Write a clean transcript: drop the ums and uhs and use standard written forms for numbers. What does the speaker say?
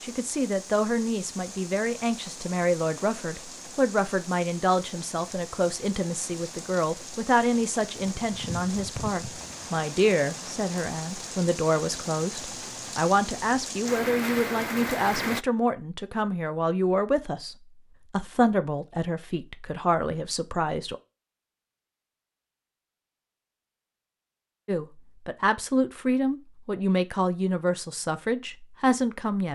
She could see that though her niece might be very anxious to marry Lord Rufford might indulge himself in a close intimacy with the girl without any such intention on his part. "My dear," said her aunt, when the door was closed, "I want to ask you whether you would like me to ask Mr. Morton to come here while you are with us." A thunderbolt at her feet could hardly have surprised you. But absolute freedom, what you may call universal suffrage, hasn't come yet.